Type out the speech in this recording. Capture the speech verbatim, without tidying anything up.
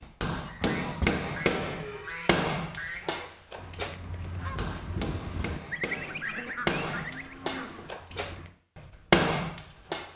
(no speech)